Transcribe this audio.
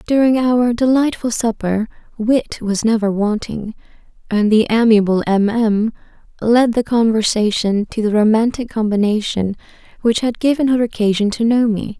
During our delightful supper, wit was never wanting, and the amiable M.M. led the conversation to the romantic combination which had given her occasion to know me.